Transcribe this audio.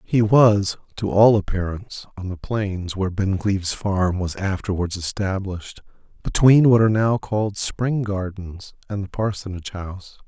He was, to all appearance, on the plains where Bencleave's farm was afterwards established, between what are now called Spring Gardens and the parsonage house.